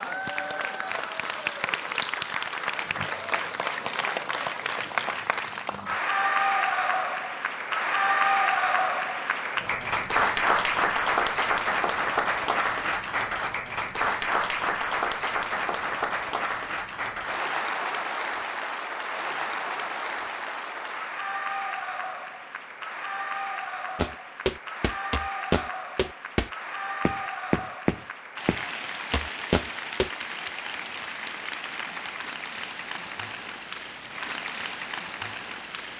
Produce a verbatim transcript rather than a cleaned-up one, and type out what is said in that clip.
(no speech)